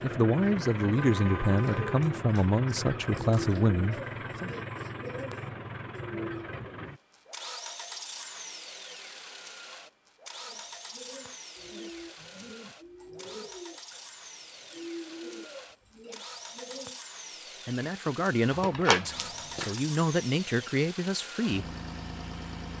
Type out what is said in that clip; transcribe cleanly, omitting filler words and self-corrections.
If the wives of the leaders in Japan are to come from among such a class of women, and the natural guardian of all birds, so you know that nature created us free.